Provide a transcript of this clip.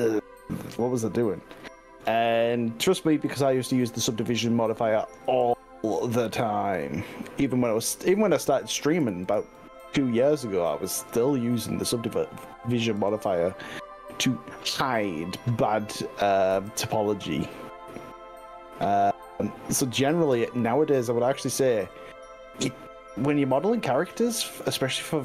what was it doing? And trust me, because I used to use the subdivision modifier all the time. Even when I started streaming about 2 years ago, I was still using the subdivision modifier to hide bad topology. So generally, nowadays, I would actually say, when you're modeling characters, especially for